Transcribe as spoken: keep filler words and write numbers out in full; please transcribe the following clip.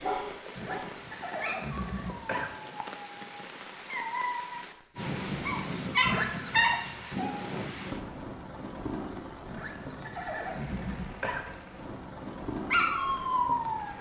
(no speech)